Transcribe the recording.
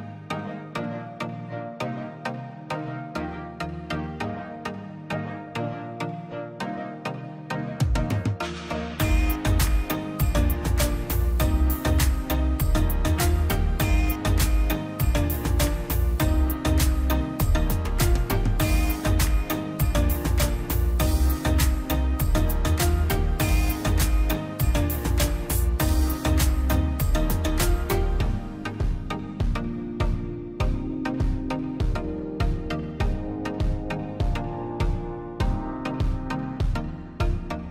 (no speech)